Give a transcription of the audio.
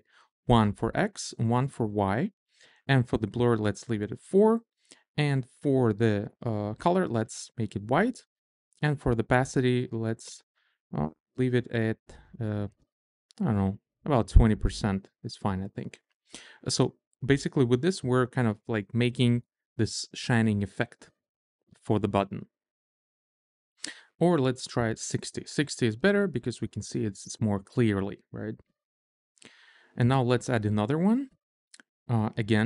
1 for X, 1 for Y. And for the blur, let's leave it at 4. And for the color, let's make it white. And for the opacity, let's leave it at, I don't know, about 20% is fine, I think. So basically with this, we're kind of like making this shining effect for the button. Or let's try 60. 60 is better because we can see it's more clearly, right? And now let's add another one. Again,